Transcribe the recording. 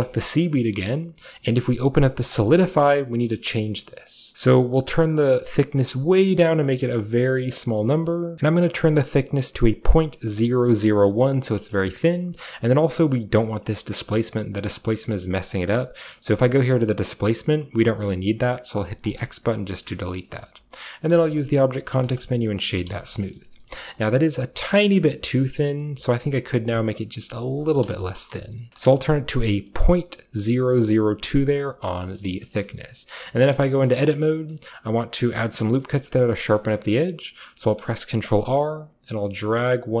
select the C bead again, and if we open up the solidify, we need to change this. So we'll turn the thickness way down and make it a very small number, and I'm going to turn the thickness to a 0.001 so it's very thin, and then also we don't want this displacement. The displacement is messing it up, so if I go here to the displacement, we don't really need that, so I'll hit the X button just to delete that. And then I'll use the object context menu and shade that smooth. Now that is a tiny bit too thin, so I think I could now make it just a little bit less thin. So I'll turn it to a 0.002 there on the thickness. And then if I go into edit mode, I want to add some loop cuts there to sharpen up the edge. So I'll press Ctrl R and I'll drag one